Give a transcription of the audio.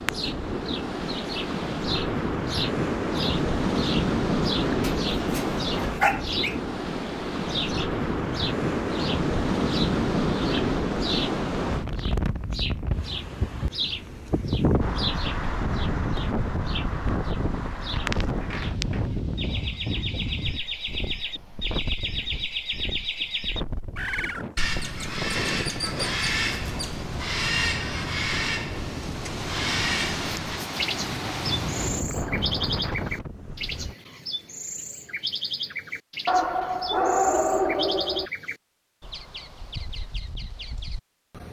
(no speech)